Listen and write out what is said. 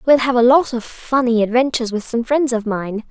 We'll have a lot of funny adventures with some friends of mine.